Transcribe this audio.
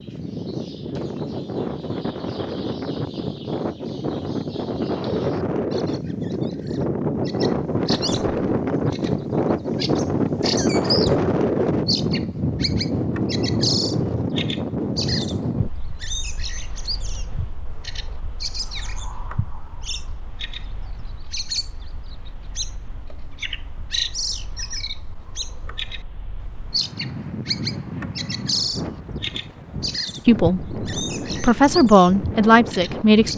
Pupil. Professor Bonn at Leipzig made